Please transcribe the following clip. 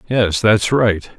Yes, that's right.